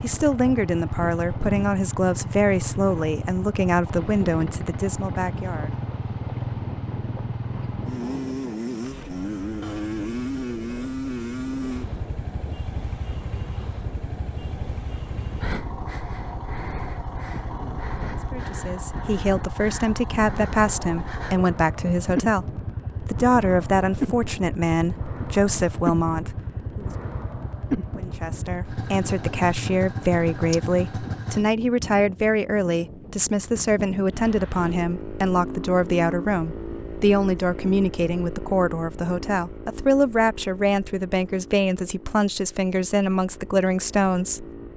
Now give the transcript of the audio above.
He still lingered in the parlor, putting on his gloves very slowly and looking out of the window into the dismal backyard. He hailed the first empty cab that passed him and went back to his hotel. The daughter of that unfortunate man, Joseph Wilmot, Winchester, answered the cashier very gravely. Tonight he retired very early, dismissed the servant who attended upon him, and locked the door of the outer room, the only door communicating with the corridor of the hotel. A thrill of rapture ran through the banker's veins as he plunged his fingers in amongst the glittering stones.